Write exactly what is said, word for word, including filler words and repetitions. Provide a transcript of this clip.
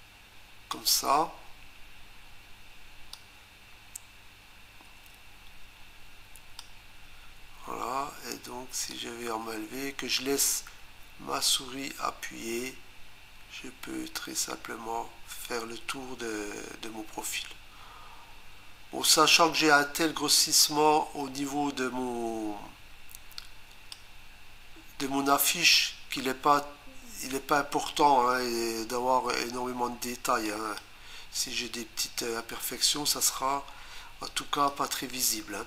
comme ça. Voilà, et donc si je vais en m'élever, que je laisse ma souris appuyée, je peux très simplement faire le tour de, de mon profil. Bon, sachant que j'ai un tel grossissement au niveau de mon de mon affiche qu'il n'est pas il n'est pas important hein, d'avoir énormément de détails. Hein. Si j'ai des petites imperfections, ça sera en tout cas pas très visible. Hein.